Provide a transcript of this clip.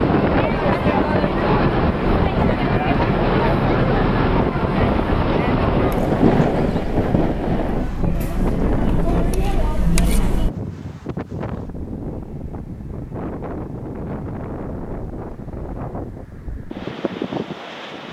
(no speech)